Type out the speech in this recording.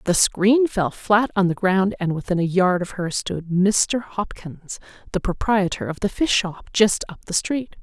The screen fell flat on the ground, and within a yard of her stood Mr. Hopkins, the proprietor of the fish shop just up the street.